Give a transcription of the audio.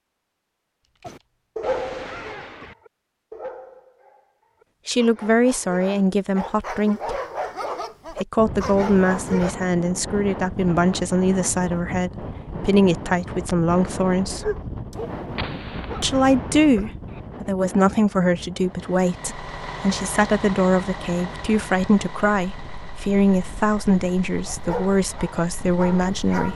She looked very sorry and gave him hot drink. He caught the golden mask in his hand and screwed it up in bunches on either side of her head, pinning it tight with some long thorns. What shall I do? But there was nothing for her to do but wait, and she sat at the door of the cave, too frightened to cry, fearing 1,000 dangers, the worst because they were imaginary.